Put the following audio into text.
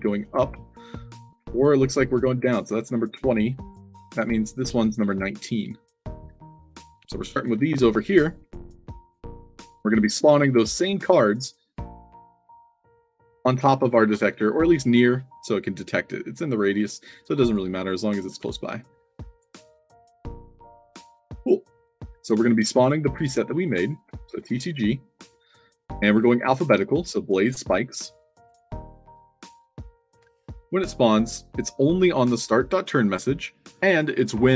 going up, or it looks like we're going down. So that's number 20. That means this one's number 19. So we're starting with these over here. We're going to be spawning those same cards on top of our detector, or at least near, so it can detect it. It's in the radius, so it doesn't really matter as long as it's close by. Cool. So we're going to be spawning the preset that we made, so TTG, and we're going alphabetical, so Blaze Spikes. When it spawns, it's only on the start.turn message, and it's when